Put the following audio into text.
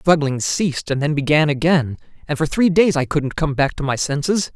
Struggling ceased and then began again, and for 3 days I couldn't come back to my senses.